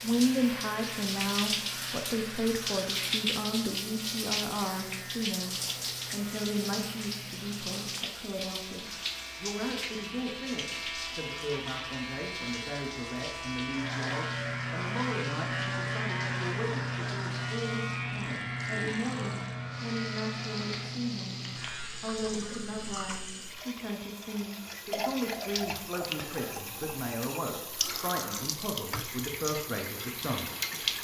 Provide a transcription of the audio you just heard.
Wind and tide can allow what they prayed for to feed on the UCRR students until they might reach the depot at Philadelphia. You're right, it is all finished, said the field mouse one day when the berries were red and the leaves yellow, and the morning night she decided to go with him because it was all time. Every morning, when his master would see him, although he could not rise, he tried to sing. It's on this green floating prison that Mayo awoke, frightened and puzzled with the first rays of the sun.